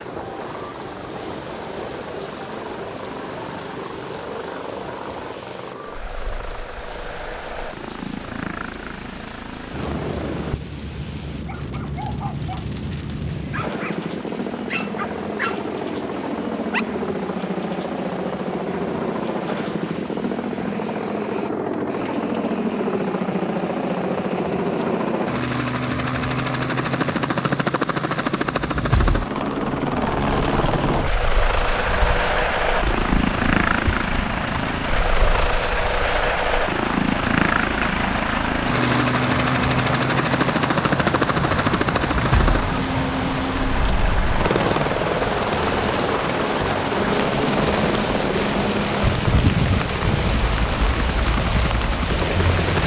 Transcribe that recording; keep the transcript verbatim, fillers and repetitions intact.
(no speech)